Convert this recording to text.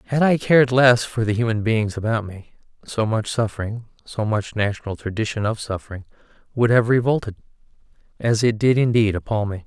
Had I cared less for the human beings about me, so much suffering, so much national tradition of suffering, would have revolted, as it did indeed appall me.